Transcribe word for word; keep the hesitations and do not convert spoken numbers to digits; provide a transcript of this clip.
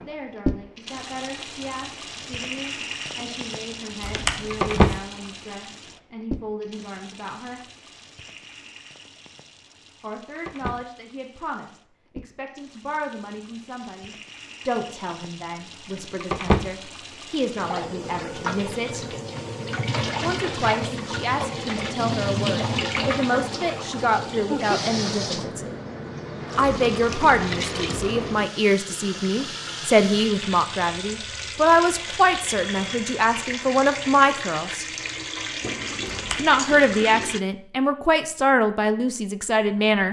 There, darling. Is that better? He asked, soothingly, as she laid her head wearily down on his breast, and he folded his arms about her. Arthur acknowledged that he had promised, expecting to borrow the money from somebody. "Don't tell him, then," whispered the tempter. "He is not likely ever to miss it." Once or twice she asked him to tell her a word, but the most of it she got through without any difficulty. "I beg your pardon, Miss Lucy, if my ears deceive me," said he with mock gravity, "but I was quite certain I heard you asking for one of my curls." Not heard of the accident, and were quite startled by Lucy's excited manner.